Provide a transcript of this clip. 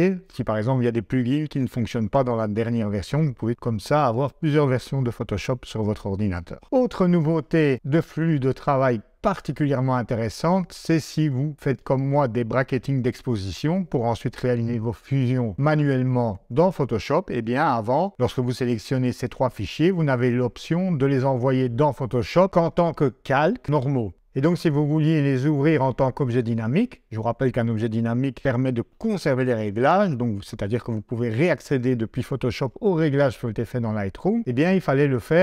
Si par exemple il y a des plugins qui ne fonctionnent pas dans la dernière version, vous pouvez comme ça avoir plusieurs versions de Photoshop sur votre ordinateur. Autre nouveauté de flux de travail particulièrement intéressante, c'est si vous faites comme moi des bracketing d'exposition pour ensuite réaliser vos fusions manuellement dans Photoshop. Et bien avant, lorsque vous sélectionnez ces 3 fichiers, vous n'avez l'option de les envoyer dans Photoshop qu'en tant que calques normaux. Et donc, si vous vouliez les ouvrir en tant qu'objet dynamique, je vous rappelle qu'un objet dynamique permet de conserver les réglages, donc c'est-à-dire que vous pouvez réaccéder depuis Photoshop aux réglages qui ont été faits dans Lightroom, eh bien, il fallait le faire